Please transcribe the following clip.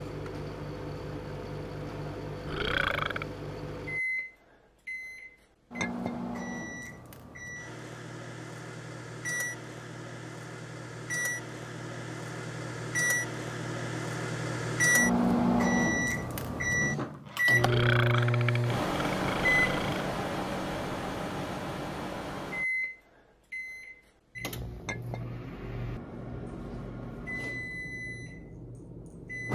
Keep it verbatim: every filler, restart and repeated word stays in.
(no speech)